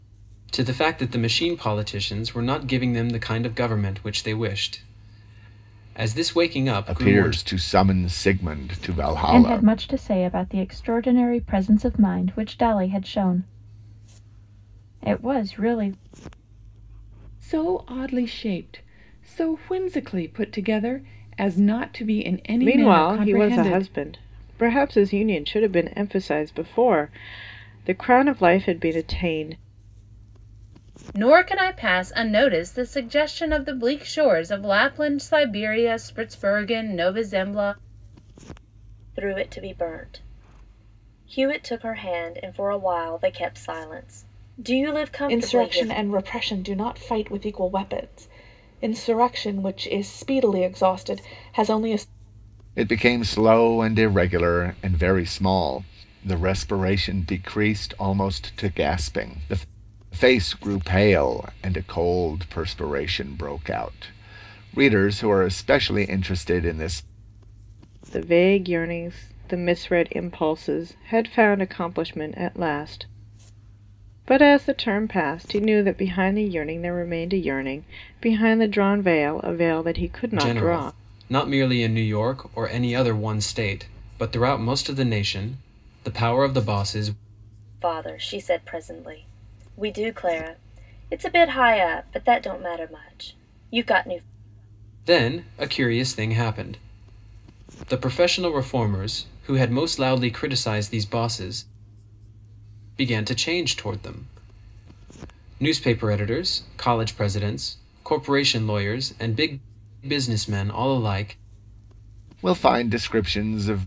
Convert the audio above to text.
to the fact that the machine politicians were not giving them the kind of government which they wished. As this waking up appears to summon Sigmund to Valhalla, and had much to say about the extraordinary presence of mind which Dolly had shown. It was really so oddly shaped, so whimsically put together, as not to be in any Meanwhile, manner comprehended. He was a husband. Perhaps his union should have been emphasized before. The crown of life had been attained. Nor can I pass unnoticed the suggestion of the bleak shores of Lapland, Siberia, Spitzbergen, Nova Zembla. Threw it to be burnt. Hewitt took her hand, and for a while they kept silence. Do you live comfortably? Insurrection and repression do not fight with equal weapons. Insurrection, which is speedily exhausted, has only a... It became slow and irregular and very small. The respiration decreased almost to gasping. The face grew pale, and a cold perspiration broke out. Readers who are especially interested in this... The vague yearnings, the misread impulses, had found accomplishment at last. But as the term passed, he knew that behind the yearning there remained a yearning, behind the drawn veil, a veil that he could not draw. Not merely in New York or any other one state, but throughout most of the nation, the power of the bosses... Father, she said presently. We do, Clara. It's a bit high up, but that don't matter much. You've got new... Then, a curious thing happened. The professional reformers, who had most loudly criticized these bosses, began to change toward them. Newspaper editors, college presidents, corporation lawyers, and big businessmen all alike will find descriptions of